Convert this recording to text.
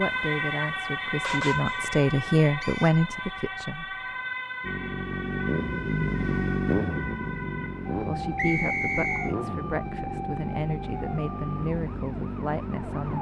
What David answered, Christy did not stay to hear, but went into the kitchen. While she beat up the buckwheats for breakfast with an energy that made them miracles of lightness on the